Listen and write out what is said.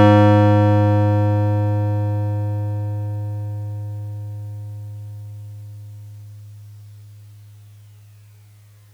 (no speech)